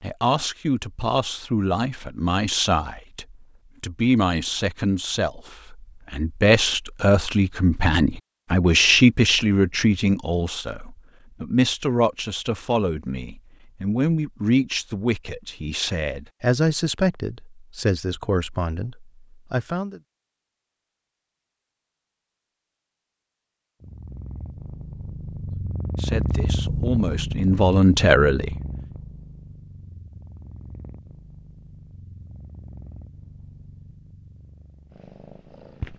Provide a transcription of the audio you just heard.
I ask you to pass through life at my side, to be my second self and best earthly companion. I was sheepishly retreating also, but Mr. Rochester followed me, and when we reached the wicket, he said, "As I suspected," says this correspondent, "I found that said this almost involuntarily.